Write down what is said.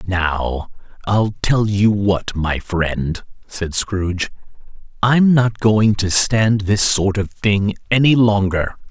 "Now, I'll tell you what, my friend," said Scrooge. "I'm not going to stand this sort of thing any longer.